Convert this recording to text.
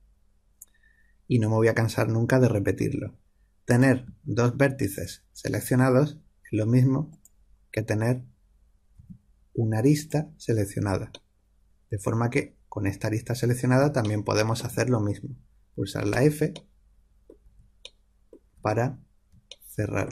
Y no me voy a cansar nunca de repetirlo. Tener dos vértices seleccionados es lo mismo que tener una arista seleccionada. De forma que con esta arista seleccionada también podemos hacer lo mismo. Pulsar la F para cerrar.